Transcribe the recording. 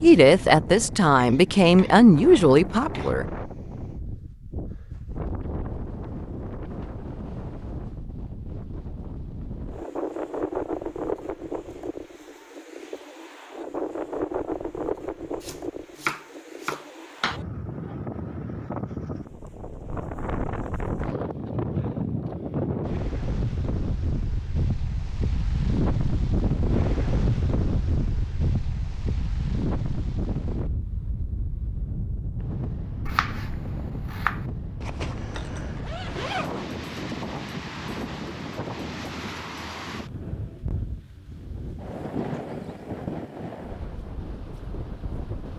Edith at this time became unusually popular.